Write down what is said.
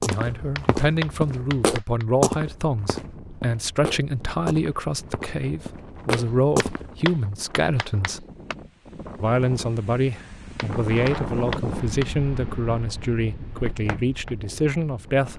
Behind her, depending from the roof upon rawhide thongs, and stretching entirely across the cave, was a row of human skeletons. Violence on the body, and with the aid of a local physician, the coroner's jury quickly reached a decision of death